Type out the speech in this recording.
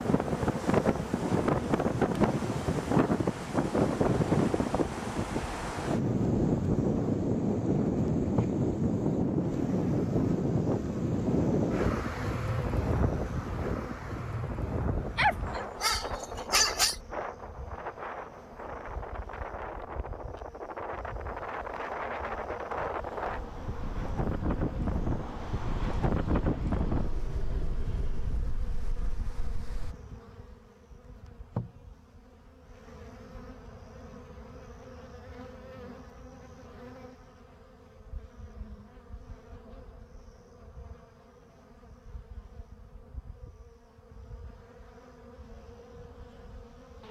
(no speech)